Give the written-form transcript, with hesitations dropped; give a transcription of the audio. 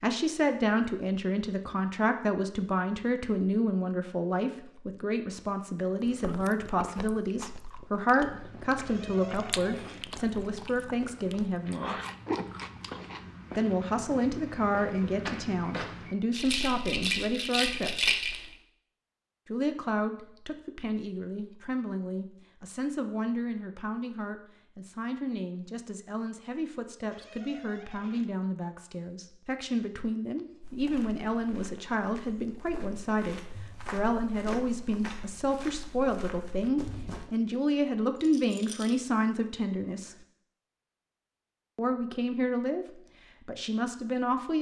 As she sat down to enter into the contract that was to bind her to a new and wonderful life, with great responsibilities and large possibilities, her heart, accustomed to look upward, sent a whisper of thanksgiving heavenward. Then we'll hustle into the car and get to town, and do some shopping, ready for our trip. Julia Cloud took the pen eagerly, tremblingly, a sense of wonder in her pounding heart, and signed her name just as Ellen's heavy footsteps could be heard pounding down the back stairs. Affection between them, even when Ellen was a child, had been quite one-sided, for Ellen had always been a selfish, spoiled little thing, and Julia had looked in vain for any signs of tenderness. Before we came here to live, but she must have been awfully